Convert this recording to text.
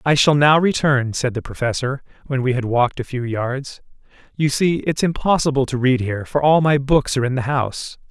"I shall now return," said the professor, when we had walked a few yards. "You see, it's impossible to read here, for all my books are in the house.